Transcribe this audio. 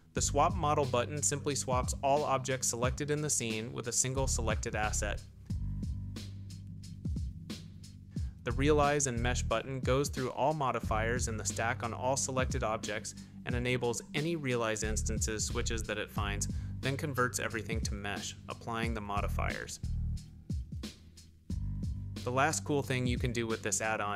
The Swap Model button simply swaps all objects selected in the scene with a single selected asset. The Realize and Mesh button goes through all modifiers in the stack on all selected objects and enables any Realize instances switches that it finds, then converts everything to Mesh, applying the modifiers. The last cool thing you can do with this add-on